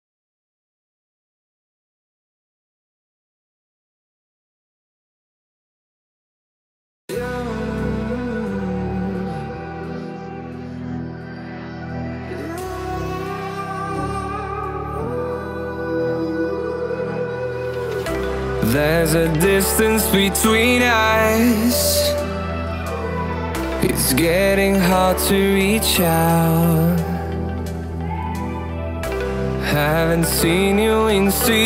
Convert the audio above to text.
There's a distance between us. It's getting hard to reach out. Haven't seen you in